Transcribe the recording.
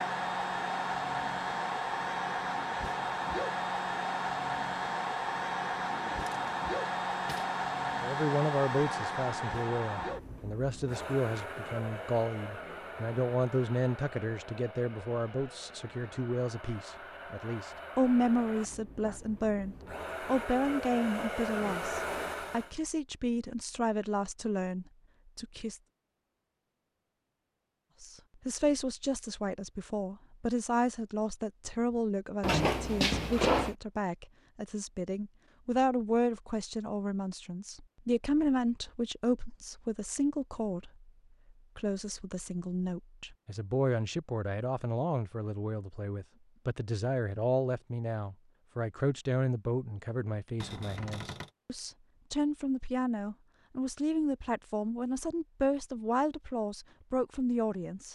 Every one of our boats is fastened to a rail, and the rest of the school has become gullied, and I don't want those Nantucketers to get there before our boats secure 2 whales apiece, at least. Oh, memories that bless and burn, oh, barren gain and bitter loss, I kiss each bead and strive at last to learn to kiss. His face was just as white as before, but his eyes had lost that terrible look of unshed tears which had flipped her back at his bidding, without a word of question or remonstrance. The accompaniment, which opens with a single chord, closes with a single note. As a boy on shipboard, I had often longed for a little whale to play with, but the desire had all left me now, for I crouched down in the boat and covered my face with my hands. Turned from the piano and was leaving the platform when a sudden burst of wild applause broke from the audience.